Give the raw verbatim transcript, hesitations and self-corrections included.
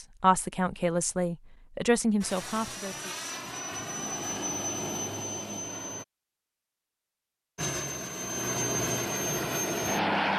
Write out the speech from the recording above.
asked the Count carelessly, addressing himself half to Bertie.